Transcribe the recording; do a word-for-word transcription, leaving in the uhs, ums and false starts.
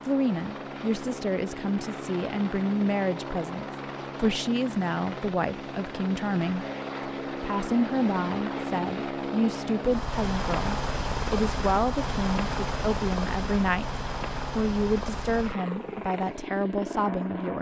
Verena, your sister is come to see and bring you marriage presents, for she is now the wife of King Charming," passing her by, said, "You stupid peasant girl, it is well the king takes opium every night, or you would disturb him by that terrible sobbing of yours."